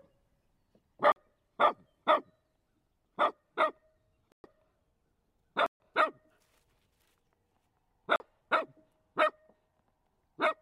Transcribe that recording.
(no speech)